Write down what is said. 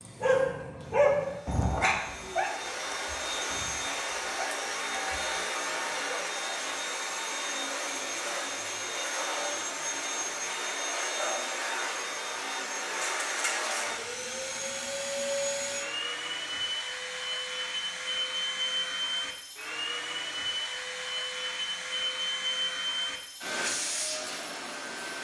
(no speech)